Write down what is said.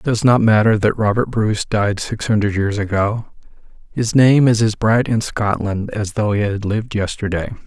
does not matter that Robert Bruce died 600 years ago. His name is as bright in Scotland as though he had lived yesterday.